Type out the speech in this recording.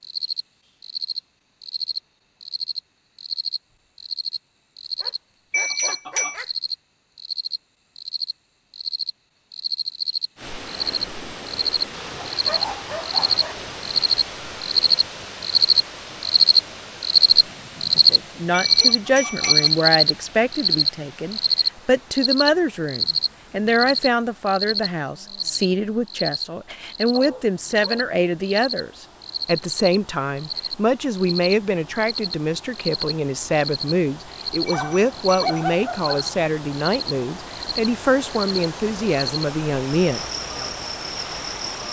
Not to the judgment room where I had expected to be taken, but to the mother's room. And there I found the father of the house, seated with Cecil, and with them 7 or 8 of the others. At the same time, much as we may have been attracted to Mr. Kipling in his Sabbath moods, it was with what we may call his Saturday night moods that he first won the enthusiasm of the young men.